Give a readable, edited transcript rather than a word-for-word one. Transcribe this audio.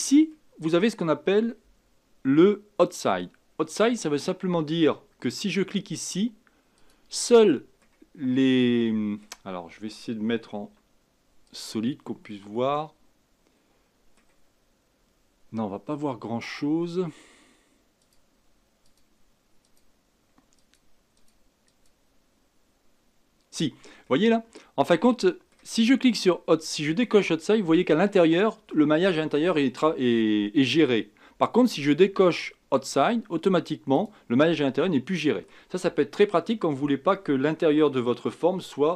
Ici, vous avez ce qu'on appelle le outside. Outside, ça veut simplement dire que si je clique ici, seuls les... Alors, je vais essayer de mettre en solide, qu'on puisse voir. Non, on va pas voir grand-chose. Si, vous voyez là, en fin de compte, si je clique sur si je décoche outside, vous voyez qu'à l'intérieur, le maillage à l'intérieur est géré. Par contre, si je décoche outside, automatiquement, le maillage à l'intérieur n'est plus géré. Ça peut être très pratique quand vous ne voulez pas que l'intérieur de votre forme soit